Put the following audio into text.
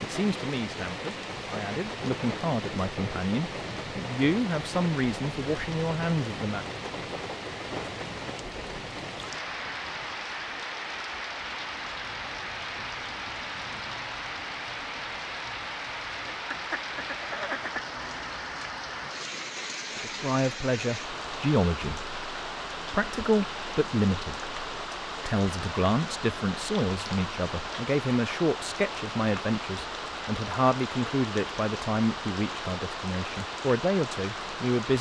"It seems to me, Stamford," I added, looking hard at my companion, "that you have some reason for washing your hands of the matter." A cry of pleasure. Geology. Practical, but limited. Tells at a glance different soils from each other. I gave him a short sketch of my adventures, and had hardly concluded it by the time that we reached our destination. For a day or two, we were busy